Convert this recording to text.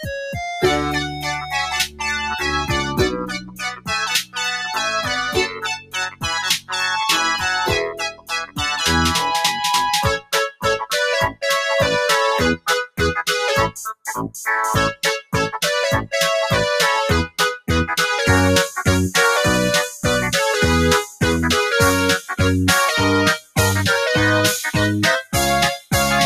(no speech)